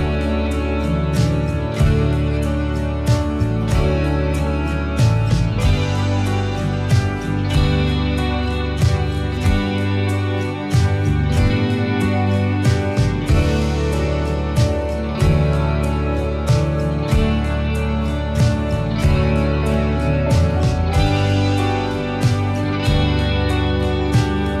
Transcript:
(no speech)